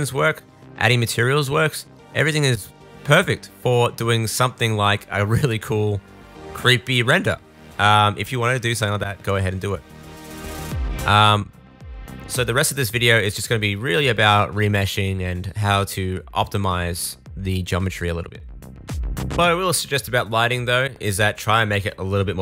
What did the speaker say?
work, adding materials works. Everything is perfect for doing something like a really cool, creepy render. If you want to do something like that, go ahead and do it. So the rest of this video is just going to be really about remeshing and how to optimize the geometry a little bit. What I will suggest about lighting though is that try and make it a little bit more